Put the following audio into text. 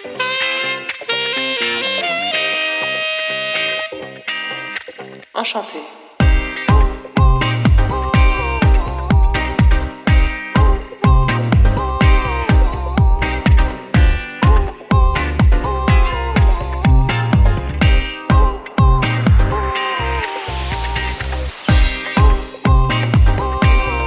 Enchanté.